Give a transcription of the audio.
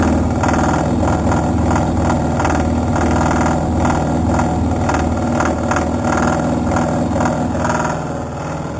(no speech)